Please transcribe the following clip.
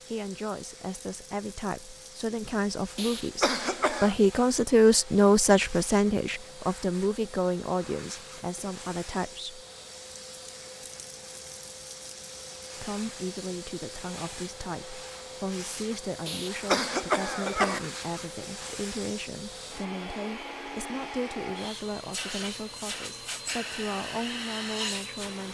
He enjoys, as does every type, certain kinds of movies, but he constitutes no such percentage of the movie-going audience as some other types. Come eagerly to the tongue of this type, for he sees the unusual, the fascinating in everything. The intuition, they maintain, is not due to irregular or supernatural causes, but to our own normal natural mental